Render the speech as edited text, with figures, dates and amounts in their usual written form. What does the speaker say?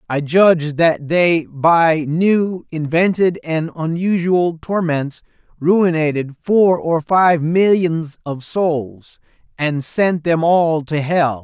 I judge that they, by new, invented, and unusual torments, ruinated 4 or 5 millions of souls, and sent them all to hell.